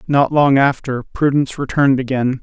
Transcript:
Not long after, Prudence returned again,